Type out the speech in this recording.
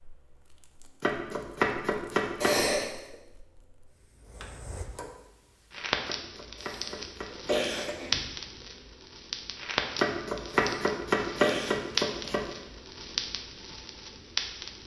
(no speech)